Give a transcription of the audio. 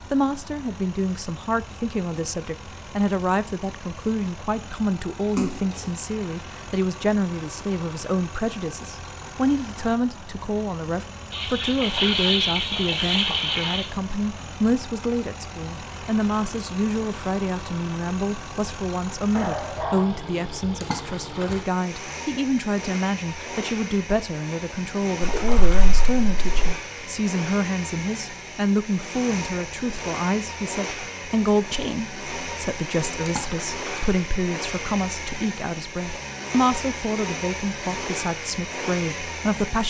The master had been doing some hard thinking on this subject, and had arrived at that conclusion quite common to all who think sincerely, that he was generally the slave of his own prejudices, when he determined to call on the Rev. For 2 or 3 days after the event of the dramatic company, Mliss was late at school, and the master's usual Friday afternoon ramble was for once omitted, owing to the absence of his trustworthy guide. He even tried to imagine that she would do better under the control of an older and sterner teacher. Seizing her hands in his, and looking full into her truthful eyes, he said, "And gold chain," said the just Aristides, putting periods for commas to eke out his breath. The master thought of the vacant plot beside the smith's grave, and of the passion